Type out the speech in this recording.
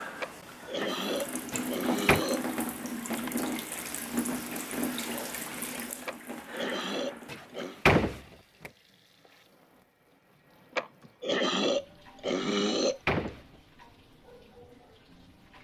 (no speech)